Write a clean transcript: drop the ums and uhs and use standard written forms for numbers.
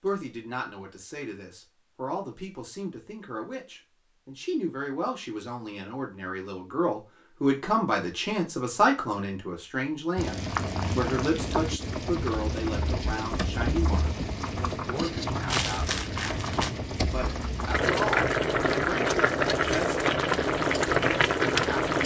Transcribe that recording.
Dorothy did not know what to say to this, for all the people seemed to think her a witch, and she knew very well she was only an ordinary little girl who had come by the chance of a cyclone into a strange land. Where her lips touched the girl they left a round, shiny mark, and Dorothy found out it was magic. But, after all, the ring doesn't suggest that